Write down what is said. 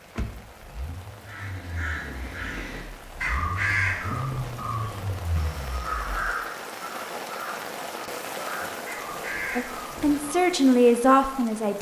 And certainly as often as I